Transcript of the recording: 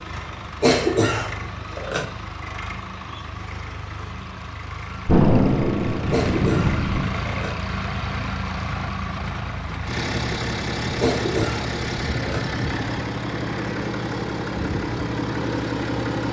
(no speech)